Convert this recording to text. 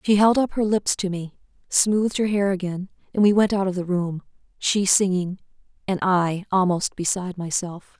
She held up her lips to me, smoothed her hair again, and we went out of the room, she singing, and I almost beside myself.